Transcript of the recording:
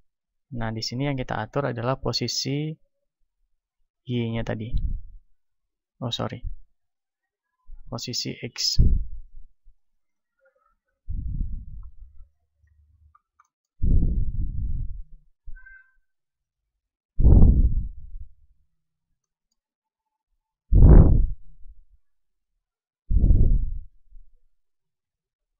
Nah, di sini yang kita atur adalah posisi Y-nya tadi. Oh, sorry. Posisi X.